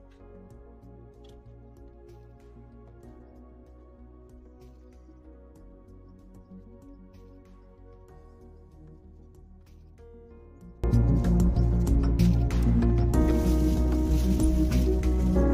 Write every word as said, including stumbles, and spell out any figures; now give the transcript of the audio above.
(no speech)